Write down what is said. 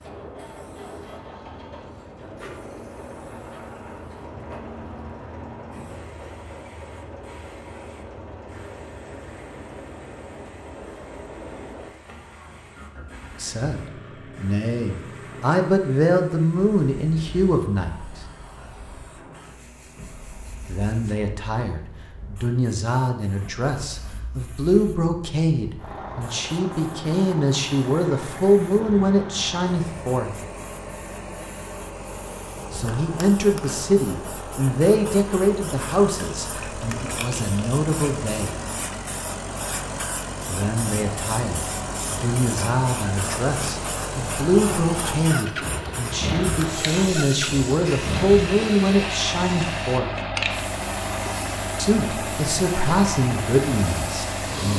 Sir, nay, I but veiled the moon in hue of night. Then they attired Dunyazad in a dress of blue brocade, and she became as she were the full moon when it shineth forth. So he entered the city, and they decorated the houses, and it was a notable day. Then they attired Dunyazad in a dress of blue brocade, and she became as she were the full moon when it shineth forth. Too, a surpassing goodliness, and